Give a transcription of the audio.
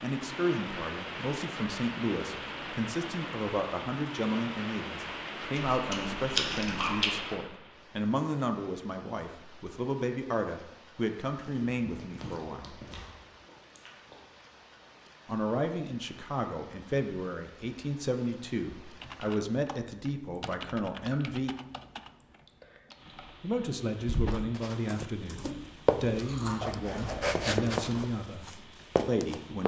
an excursion party mostly from st louis consisting of about 100 gentlemen and ladies came out on a special train to view the sport and among the number was my wife with little baby Arda who had come to remain with me for a while. On arriving in Chicago in February 1872 I was met at the depot by Colonel M.V. The motor sledges were running by the afternoon, Day managing one and Nelson the other. Lady, when